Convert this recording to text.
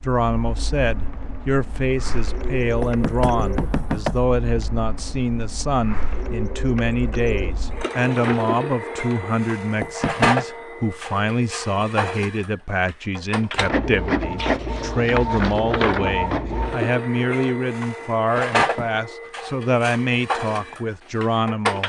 Geronimo said, "Your face is pale and drawn, as though it has not seen the sun in too many days." And a mob of 200 Mexicans, who finally saw the hated Apaches in captivity, trailed them all the way. I have merely ridden far and fast so that I may talk with Geronimo.